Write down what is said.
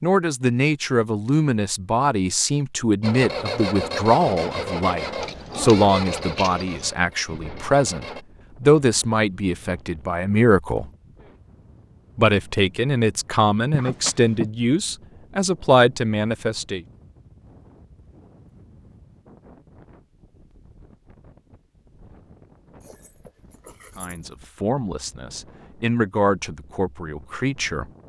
nor does the nature of a luminous body seem to admit of the withdrawal of light, so long as the body is actually present, though this might be effected by a miracle. But if taken in its common and extended use, as applied to manifestation, kinds of formlessness in regard to the corporeal creature,